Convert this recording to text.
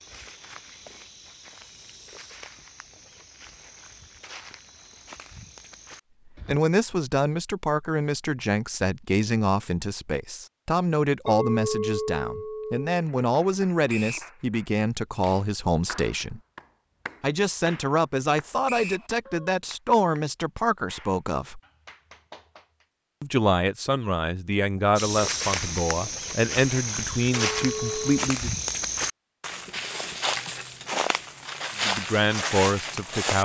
And when this was done, Mr. Parker and Mr. Jenks sat gazing off into space. Tom noted all the messages down, and then, when all was in readiness, he began to call his home station. "I just sent her up as I thought I detected that storm Mr. Parker spoke of." July at sunrise, the Jangada left Fonteboa and entered between the two completely the grand forests of cacao